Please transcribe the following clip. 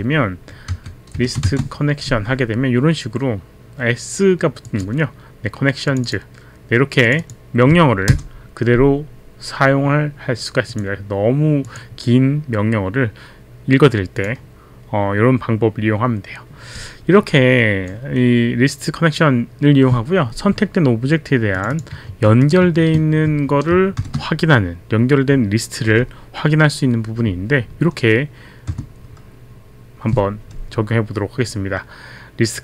되면 리스트 커넥션 하게 되면 이런 식으로 S가 붙는군요. 네, 커넥션즈. 네, 이렇게 명령어를 그대로 사용을 할 수가 있습니다. 너무 긴 명령어를 읽어드릴 때 이런 방법을 이용하면 돼요. 이렇게 이 리스트 커넥션을 이용하고요. 선택된 오브젝트에 대한 연결되어 있는 거를 확인하는, 연결된 리스트를 확인할 수 있는 부분이 있는데, 이렇게 한번 적용해 보도록 하겠습니다. 리스트